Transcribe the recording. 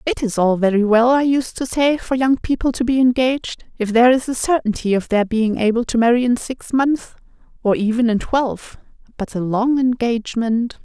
It is all very well, I used to say, for young people to be engaged, if there is a certainty of their being able to marry in 6 months, or even in 12. But a long engagement...